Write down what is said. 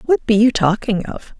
What be you talking of?